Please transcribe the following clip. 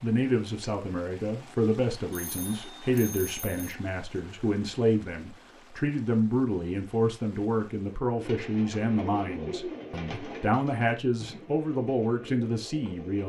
The natives of South America, for the best of reasons, hated their Spanish masters who enslaved them, treated them brutally, and forced them to work in the pearl fisheries and the mines. Down the hatches, over the bulwarks, into the sea,